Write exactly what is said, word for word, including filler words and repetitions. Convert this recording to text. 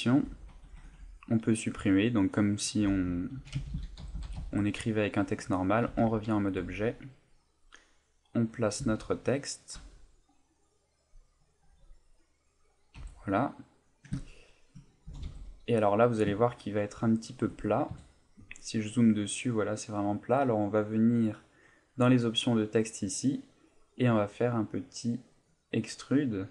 on peut supprimer, donc comme si on, on écrivait avec un texte normal, on revient en mode objet, on place notre texte, voilà, et alors là vous allez voir qu'il va être un petit peu plat. Si je zoome dessus, voilà, c'est vraiment plat. Alors on va venir dans les options de texte ici, et on va faire un petit extrude,